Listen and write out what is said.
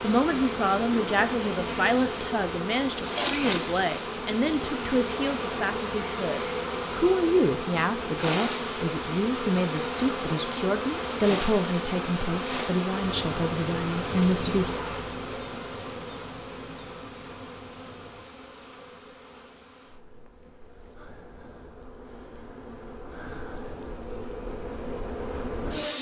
The moment he saw them, the jackal gave a violent tug and managed to free his leg, and then took to his heels as fast as he could. "Who are you?" he asked the girl. "Was it you who made the soup that has cured me?" Delipole had taken post at a wine shop over the way, and was to be...